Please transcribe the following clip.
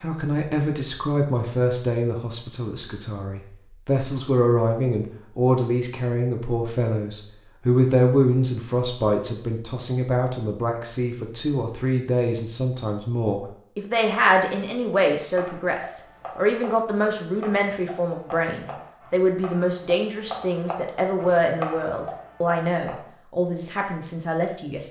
How can I ever describe my first day in the hospital at Scutari? Vessels were arriving, and orderlies carrying the poor fellows, who with their wounds and frost bites had been tossing about on the Black Sea for 2 or 3 days and sometimes more. If they had in any way so progressed, or even got the most rudimentary form of brain, they would be the most dangerous things that ever were in the world. Well, I know. All that has happened since I left you yesterday.